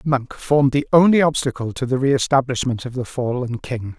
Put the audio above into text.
monk formed the only obstacle to the re-establishment of the fallen king.